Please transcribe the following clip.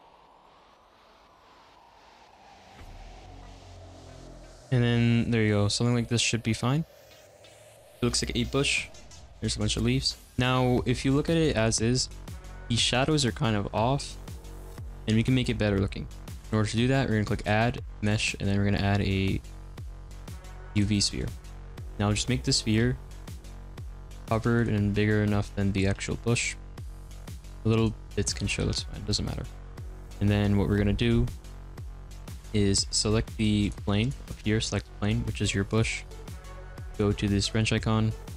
And then there you go. Something like this should be fine. It looks like 8 bush. There's a bunch of leaves. Now, if you look at it as is, these shadows are kind of off, and we can make it better looking. In order to do that, we're going to click add mesh, and then we're going to add a UV sphere. Now just make the sphere covered and bigger enough than the actual bush. The little bits can show, that's fine, doesn't matter. And then what we're going to do is select the plane up here, select the plane, which is your bush. Go to this wrench icon,